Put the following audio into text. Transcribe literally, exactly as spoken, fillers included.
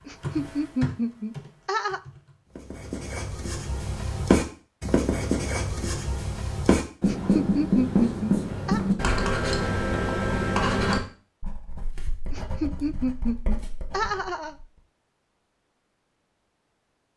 Ah. Ah.